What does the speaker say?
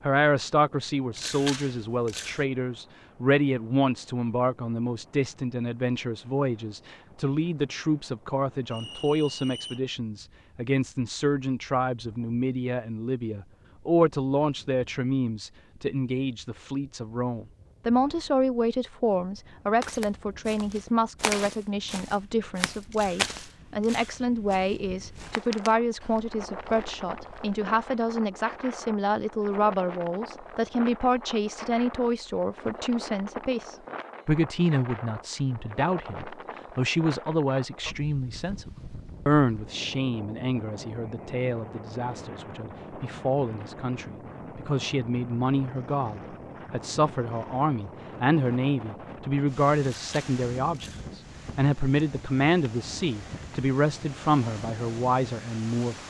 Her aristocracy were soldiers as well as traders, ready at once to embark on the most distant and adventurous voyages, to lead the troops of Carthage on toilsome expeditions against insurgent tribes of Numidia and Libya, or to launch their triremes to engage the fleets of Rome. The Montessori-weighted forms are excellent for training his muscular recognition of difference of weight, and an excellent way is to put various quantities of birdshot into half a dozen exactly similar little rubber balls that can be purchased at any toy store for 2 cents apiece. Brigatina would not seem to doubt him, though she was otherwise extremely sensible. Burned with shame and anger as he heard the tale of the disasters which had befallen his country, because she had made money her god, had suffered her army and her navy to be regarded as secondary objects, and had permitted the command of the sea to be wrested from her by her wiser and more